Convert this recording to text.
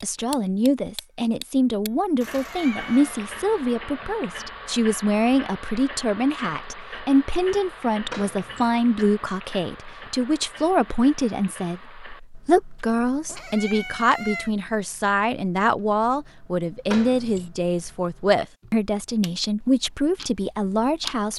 Estrella knew this, and it seemed a wonderful thing that Missy Sylvia proposed. She was wearing a pretty turban hat, and pinned in front was a fine blue cockade, to which Flora pointed and said, "Look, girls." And to be caught between her side and that wall would have ended his days forthwith. Her destination, which proved to be a large house